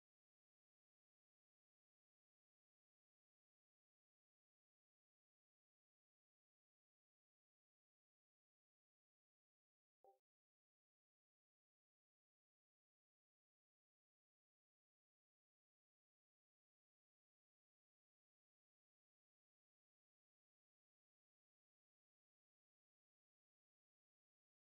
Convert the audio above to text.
(no speech)